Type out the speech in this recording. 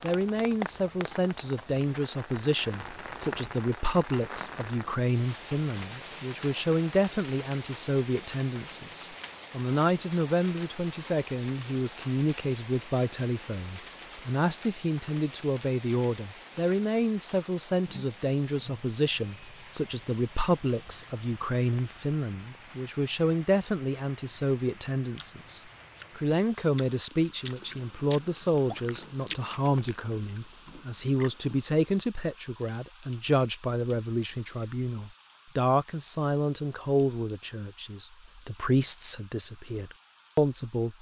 There remain several centres of dangerous opposition, such as the republics of Ukraine and Finland, which were showing definitely anti-Soviet tendencies. On the night of November the 22nd, he was communicated with by telephone and asked if he intended to obey the order. There remain several centres of dangerous opposition, such as the republics of Ukraine and Finland, which were showing definitely anti-Soviet tendencies. Krylenko made a speech in which he implored the soldiers not to harm Dukhonin, as he was to be taken to Petrograd and judged by the Revolutionary Tribunal. Dark and silent and cold were the churches. The priests had disappeared. Responsible